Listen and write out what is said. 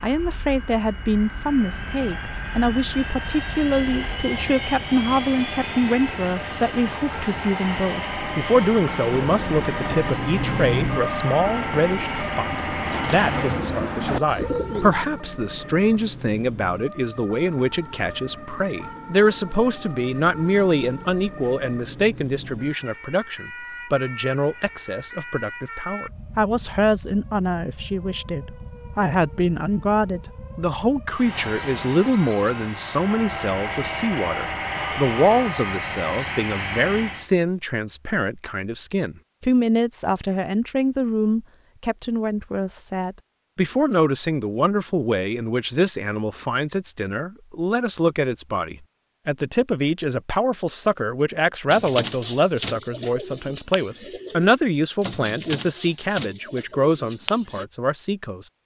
I am afraid there had been some mistake, and I wish you particularly to assure Captain Harville and Captain Wentworth that we hope to see them both. Before doing so, we must look at the tip of each ray for a small reddish spot. That was the starfish's eye. Perhaps the strangest thing about it is the way in which it catches prey. There is supposed to be not merely an unequal and mistaken distribution of production, but a general excess of productive power. I was hers in honor if she wished it. I had been unguarded. The whole creature is little more than so many cells of seawater, the walls of the cells being a very thin, transparent kind of skin. 2 minutes after her entering the room, Captain Wentworth said, "Before noticing the wonderful way in which this animal finds its dinner, let us look at its body. At the tip of each is a powerful sucker which acts rather like those leather suckers boys sometimes play with. Another useful plant is the sea cabbage, which grows on some parts of our sea coast.